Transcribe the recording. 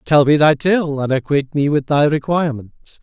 Tell me thy tale, and acquaint me with thy requirements.